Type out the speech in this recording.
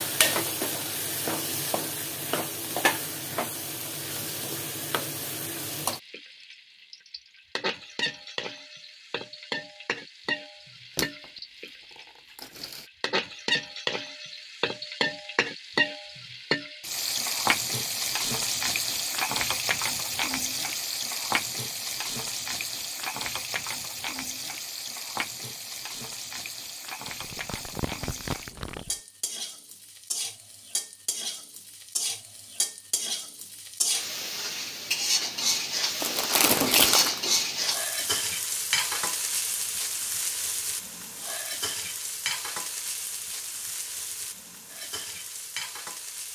(no speech)